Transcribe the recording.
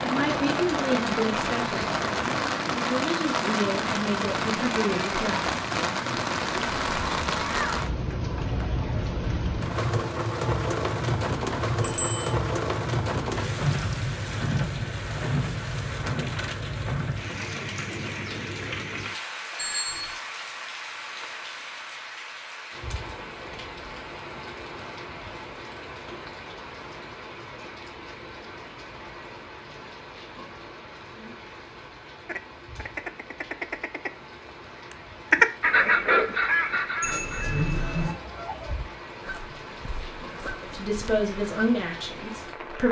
might reasonably have been expected. The religious zeal had made it a degree of class. To dispose of its own actions,